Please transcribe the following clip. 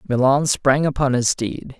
Milon sprang upon his steed.